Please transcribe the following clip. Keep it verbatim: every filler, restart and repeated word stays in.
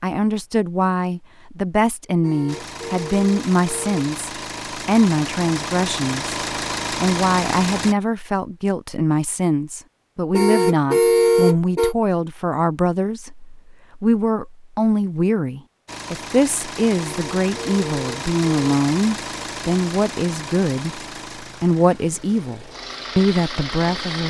I understood why the best in me had been my sins and my transgressions, and why I had never felt guilt in my sins. But we lived not when we toiled for our brothers. We were only weary. If this is the great evil of being alone, then what is good and what is evil? Knew that the breath of the